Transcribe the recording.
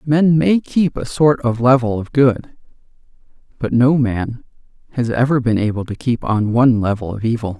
Men may keep a sort of level of good, but no man has ever been able to keep on one level of evil.